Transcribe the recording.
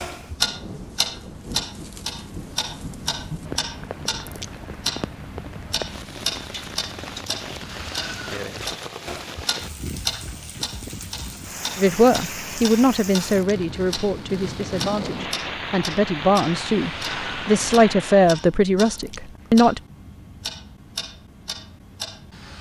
If it were, he would not have been so ready to report to his disadvantage, and to Betty Barnes too, this slight affair of the pretty rustic. Not